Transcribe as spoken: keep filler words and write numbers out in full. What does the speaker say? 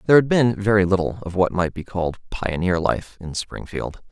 There had been very little of what might be called pioneer life in Springfield.